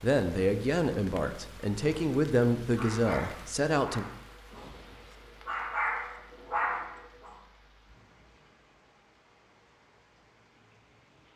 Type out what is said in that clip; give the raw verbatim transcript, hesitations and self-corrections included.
Then they again embarked, and taking with them the gazelle, set out to...